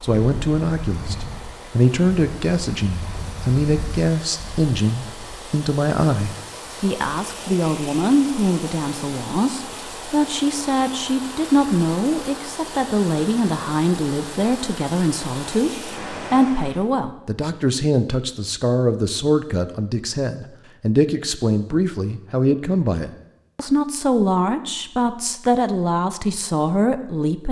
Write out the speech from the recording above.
So I went to an oculist, and he turned a gas engine into my eye. He asked the old woman who the damsel was, but she said she did not know, except that the lady and the hind lived there together in solitude, and paid her well. The doctor's hand touched the scar of the sword cut on Dick's head, and Dick explained briefly how he had come by it. It was not so large, but that at last he saw her leap